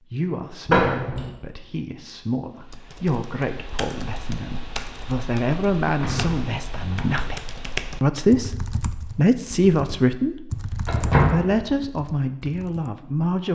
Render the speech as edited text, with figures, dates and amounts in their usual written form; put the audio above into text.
You are small, but he is smaller. You're great, Paul Lessingham. Was there ever a man so less than nothing? What's this? Let's see what's written. The letters of my dear love, Marjorie